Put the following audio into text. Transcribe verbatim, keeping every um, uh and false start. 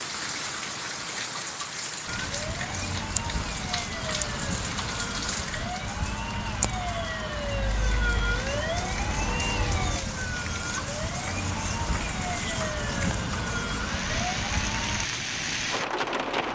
(no speech)